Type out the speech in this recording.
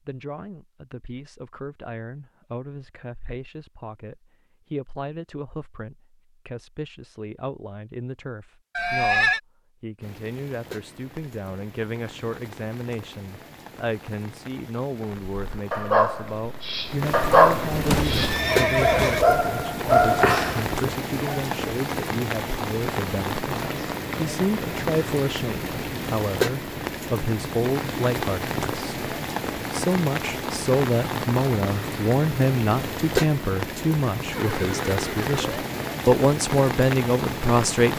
Then drawing the piece of curved iron out of his capacious pocket, he applied it to a hoofprint conspicuously outlined in the turf. "No," he continued after stooping down and giving a short examination. "I can see no wound worth making a fuss about. You have no persecuting them shows that you have power for better things." He seemed a trifle ashamed, however, of his old lightheartedness. So much so that Mona warned him not to tamper too much with his disposition. But once more bending over the prostrate